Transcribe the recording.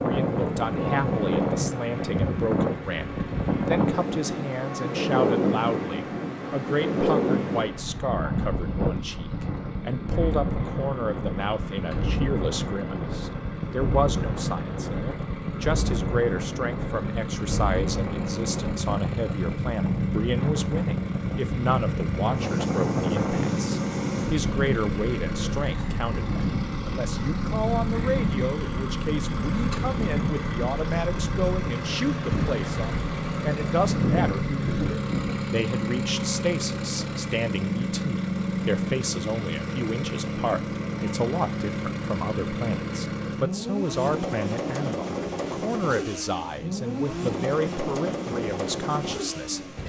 Brion looked unhappily at the slanting and broken ramp, then cupped his hands and shouted loudly. A great puckered white scar covered one cheek, and pulled up a corner of the mouth in a cheerless grimace. There was no science in it, just his greater strength from exercise and existence on a heavier planet. Brion was winning, if none of the watchers broke the impasse. His greater weight and strength counted then. "Unless you call on the radio, in which case we come in with the automatics going and shoot the place up, and it doesn't matter who you hit." They had reached stasis, standing knee to knee, their faces only a few inches apart. It's a lot different from other planets, but so is our planet Anavar. A corner of his eyes, and with the very periphery of his consciousness,